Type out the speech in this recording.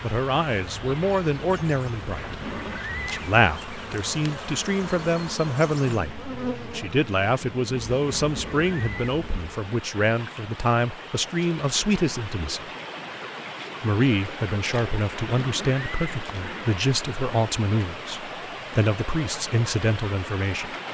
but her eyes were more than ordinarily bright. She laughed. There seemed to stream from them some heavenly light. She did laugh. It was as though some spring had been opened, from which ran for the time a stream of sweetest intimacy. Marie had been sharp enough to understand perfectly the gist of her aunt's maneuvers, and of the priest's incidental information.